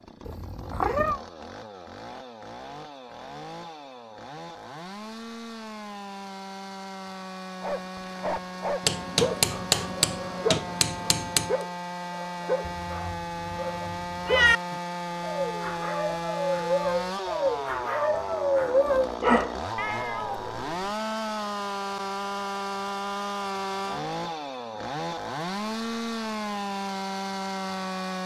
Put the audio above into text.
(no speech)